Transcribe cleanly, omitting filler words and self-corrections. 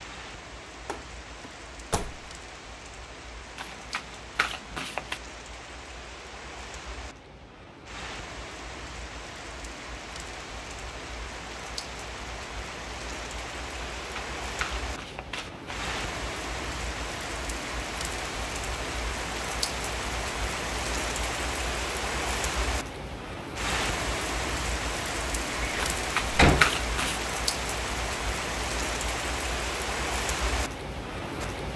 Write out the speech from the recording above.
(no speech)